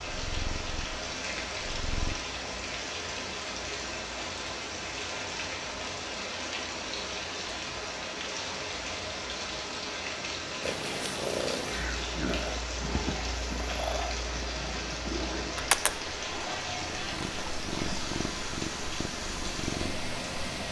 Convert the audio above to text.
(no speech)